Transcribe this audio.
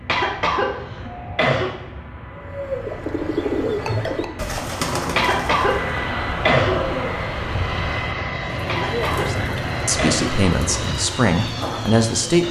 Specie payments in the spring, and as the state